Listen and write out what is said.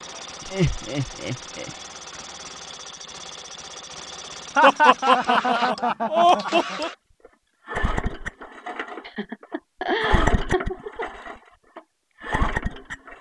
(no speech)